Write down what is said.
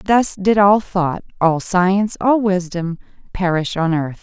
Thus did all thought, all science, all wisdom perish on earth.